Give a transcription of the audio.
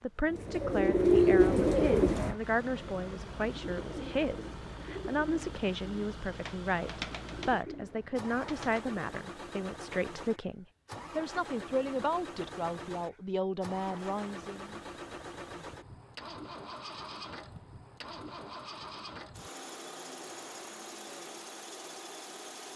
The prince declared that the arrow was his, and the gardener's boy was quite sure it was his, and on this occasion he was perfectly right. But, as they could not decide the matter, they went straight to the king. "There's nothing thrilling about it," growled the older man, rising.